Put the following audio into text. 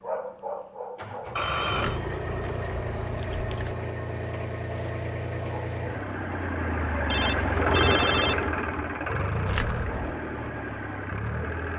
(no speech)